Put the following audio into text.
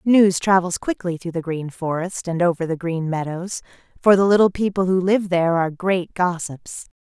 News travels quickly through the green forest and over the green meadows, for the little people who live there are great gossips.